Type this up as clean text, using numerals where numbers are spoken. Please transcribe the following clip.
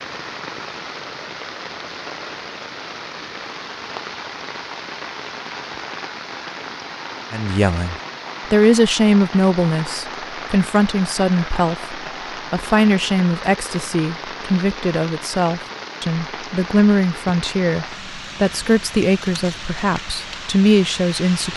And yelling. There is a shame of nobleness, confronting sudden pelf, a finer shame of ecstasy, convicted of itself, the glimmering frontier that skirts the acres of perhaps, to me shows insecurity.